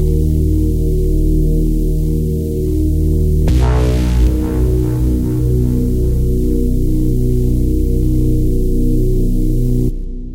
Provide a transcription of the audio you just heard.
(no speech)